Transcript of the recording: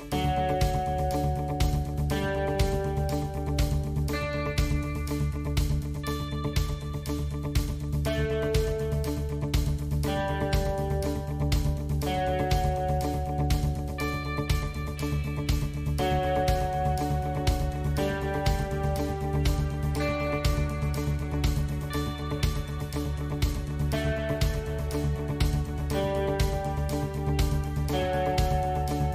(no speech)